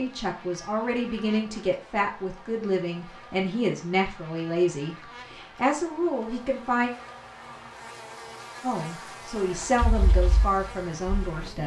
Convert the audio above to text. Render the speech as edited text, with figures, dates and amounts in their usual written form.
Chuck was already beginning to get fat with good living, and he is naturally lazy. As a rule, he can find home, so he seldom goes far from his own doorstep.